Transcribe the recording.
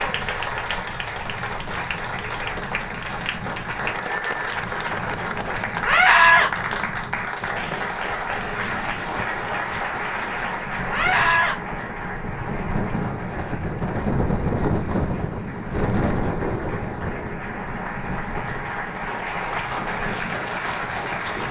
(no speech)